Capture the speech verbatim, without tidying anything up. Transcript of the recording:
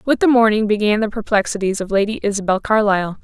With the morning began the perplexities of Lady Isabel Carlyle.